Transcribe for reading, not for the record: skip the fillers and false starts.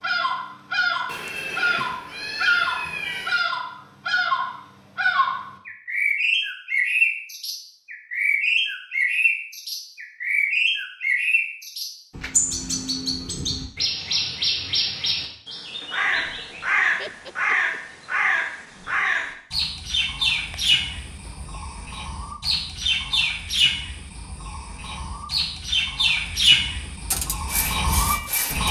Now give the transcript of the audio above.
(no speech)